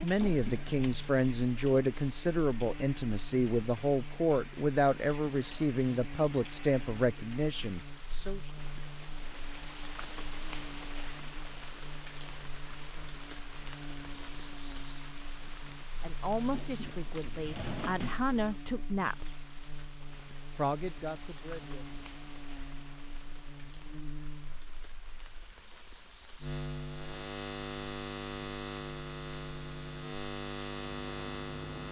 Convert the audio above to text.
Many of the king's friends enjoyed a considerable intimacy with the whole court without ever receiving the public stamp of recognition. And almost as frequently, Aunt Hannah took naps. Frog had got the bread ready.